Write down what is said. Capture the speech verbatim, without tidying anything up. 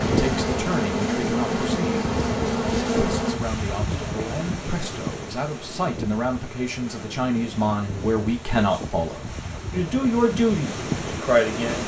takes the turning which we cannot perceive. Twists round the obstacle, and presto, is out of sight in the ramifications of the Chinese mind where we cannot follow. "Do your duty," he cried again.